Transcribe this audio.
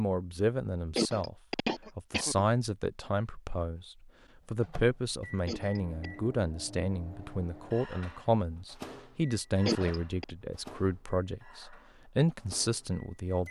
more observant than himself of the signs of that time proposed, for the purpose of maintaining a good understanding between the court and the commons, he disdainfully rejected as crude projects, inconsistent with the old